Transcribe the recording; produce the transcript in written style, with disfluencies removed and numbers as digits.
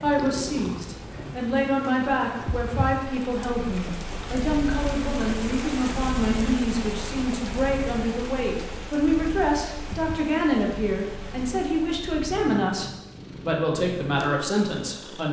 I was seized and laid on my back where 5 people held me, a young colored woman leaping upon my knees which seemed to break under the weight. When we were dressed, Dr. Gannon appeared and said he wished to examine us. But we'll take the matter of sentence